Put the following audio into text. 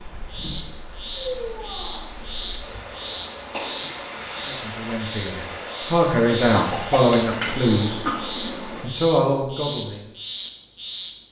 Listen to wind feeding. Parker is out, following up clues. He saw a long gobbleling.